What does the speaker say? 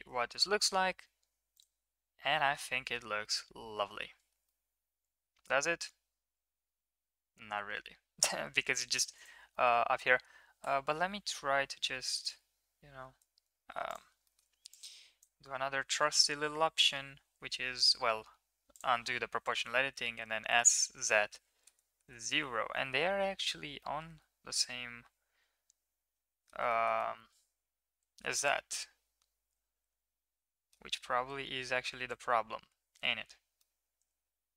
what this looks like, and I think it looks lovely. Does it? Not really, because it just up here. But let me try to just, you know, do another trusty little option, which is, well, undo the proportional editing and then SZ0, and they are actually on the same as that, which probably is actually the problem, ain't it?